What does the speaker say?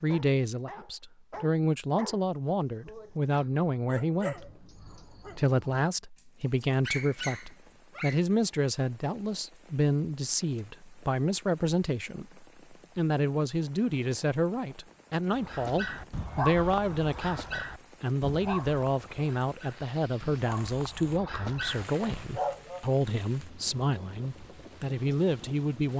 3 days elapsed, during which Launcelot wandered without knowing where he went, till at last he began to reflect that his mistress had doubtless been deceived by misrepresentation, and that it was his duty to set her right. At nightfall they arrived in a castle, and the lady thereof came out at the head of her damsels to welcome Sir Gawain, told him, smiling, that if he lived he would be